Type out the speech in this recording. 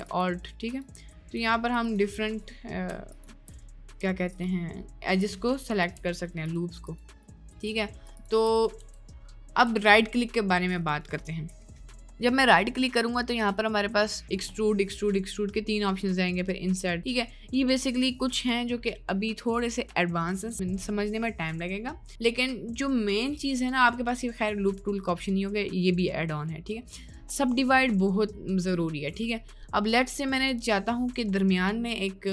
Alt, ठीक है। तो यहाँ पर हम डिफरेंट क्या कहते हैं एजेस को सेलेक्ट कर सकते हैं, लूप्स को, ठीक है। तो अब राइट क्लिक के बारे में बात करते हैं। जब मैं राइट क्लिक करूँगा तो यहाँ पर हमारे पास एक्सट्रूड के 3 ऑप्शंस आएंगे, फिर इंसर्ट, ठीक है। ये बेसिकली कुछ हैं जो कि अभी थोड़े से एडवांस हैं, समझने में टाइम लगेगा, लेकिन जो मेन चीज़ है ना, आपके पास ये खैर लूप टूल का ऑप्शन नहीं होगा, ये भी एड ऑन है, ठीक है। सब डिवाइड बहुत ज़रूरी है, ठीक है। अब लेट्स से मैंने चाहता हूँ कि दरमियान में एक